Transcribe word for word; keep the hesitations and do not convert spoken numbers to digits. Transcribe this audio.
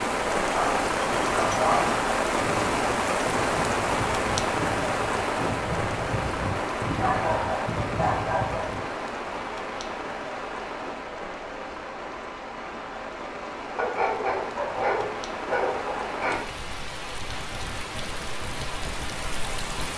(no speech)